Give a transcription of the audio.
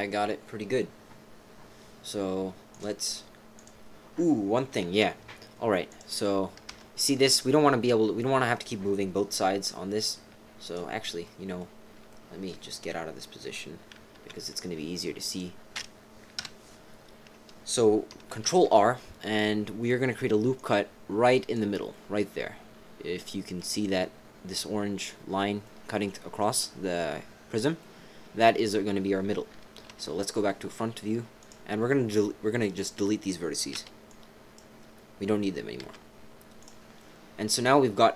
I got it pretty good. So let's. Ooh, one thing, yeah. All right. So see this? We don't want to be able to. We don't want to have to keep moving both sides on this. So actually, you know, let me just get out of this position because it's going to be easier to see. So Control R, and we are going to create a loop cut right in the middle, right there. If you can see that, this orange line cutting across the prism, that is going to be our middle. So let's go back to front view, and we're going to just delete these vertices. We don't need them anymore. And so now we've got